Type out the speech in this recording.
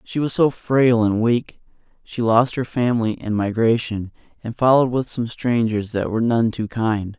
She was so frail and weak. She lost her family in migration and followed with some strangers that were none too kind.